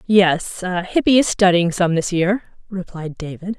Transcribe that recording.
"Yes, Hippy is studying some this year," replied David.